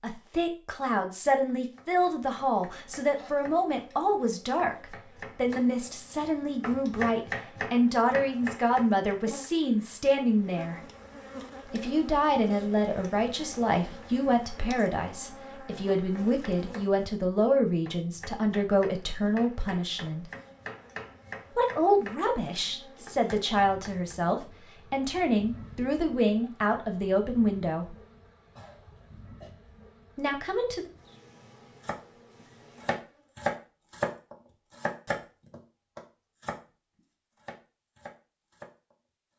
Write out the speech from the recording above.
A thick cloud suddenly filled the hall, so that for a moment all was dark. Then the mist suddenly grew bright, and Dotterine's godmother was seen standing there. 'If you died and had led a righteous life, you went to Paradise. If you had been wicked, you went to the lower regions to undergo eternal punishment.' 'What old rubbish!' said the child to herself, and turning, threw the ring out of the open window. 'Now come into